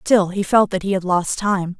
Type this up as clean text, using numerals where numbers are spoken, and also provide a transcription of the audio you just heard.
Still, he felt that he had lost time.